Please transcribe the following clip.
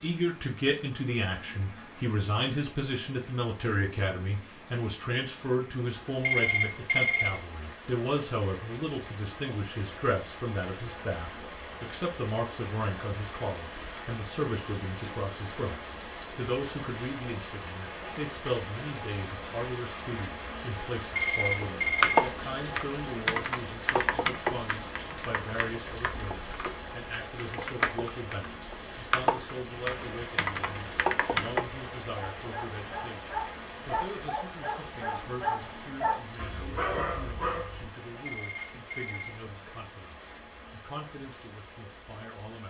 Eager to get into the action, he resigned his position at the military academy and was transferred to his former regiment, the 10th Cavalry. There was, however, little to distinguish his dress from that of his staff, except the marks of rank on his collar and the service ribbons across his breast. To those who could read the insignia, they spelled many days of arduous duty in places far away. At times during the war, he was entrusted with funds by various other groups and acted as a sort of local bank. He found the soldier life awakening in him, along with his desire for good education. But there was a certain something in Persian's purity nature which led to an exception to the rule in figures denoted confidence, a confidence that was to inspire all around.